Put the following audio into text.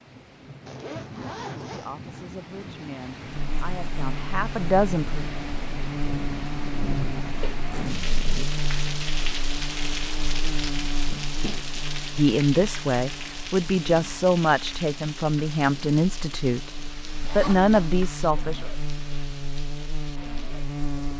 The offices of rich men. I have found half a dozen in this way would be just so much taken from the Hampton Institute. But none of these selfish